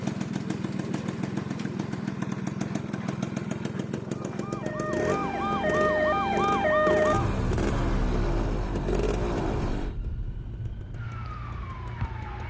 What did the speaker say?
(no speech)